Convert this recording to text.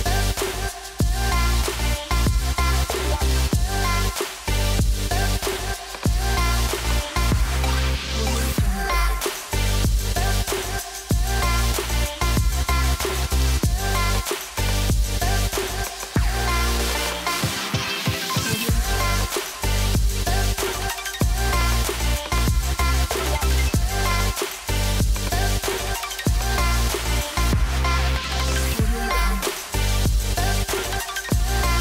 (no speech)